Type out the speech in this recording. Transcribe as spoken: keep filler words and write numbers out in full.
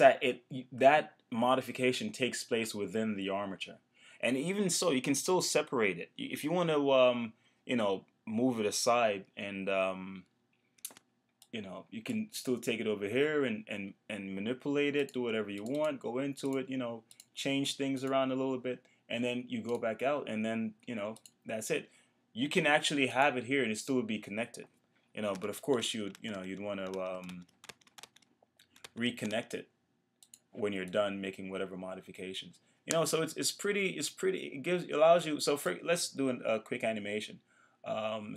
that it that modification takes place within the armature. And even so, you can still separate it. If you want to, um, you know, move it aside, and um, you know, you can still take it over here and and and manipulate it, do whatever you want, go into it, you know, change things around a little bit, and then you go back out, and then, you know, that's it. You can actually have it here and it still would be connected, you know. But of course, you you know, you'd want to um, reconnect it when you're done making whatever modifications. You know, so it's it's pretty it's pretty it gives it allows you. So for, let's do an, a quick animation. Um,